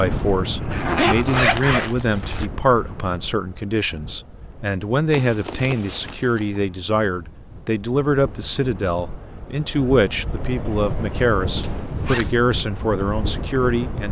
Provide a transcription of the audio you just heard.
by force, made an agreement with them to depart upon certain conditions. And when they had obtained the security they desired, they delivered up the citadel, into which the people of Machaerus put a garrison for their own security and